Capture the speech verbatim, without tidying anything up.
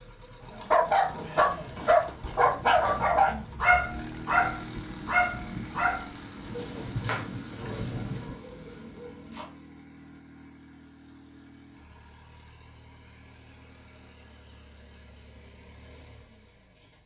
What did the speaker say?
(no speech)